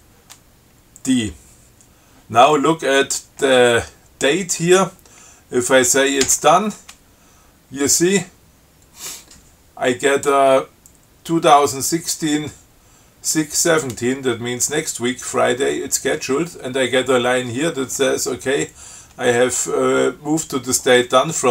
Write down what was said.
D. Now look at the date here. If I say it's done, you see I get 2016 6/17, that means next week Friday it's scheduled, and I get a line here that says okay, I have moved to the state done from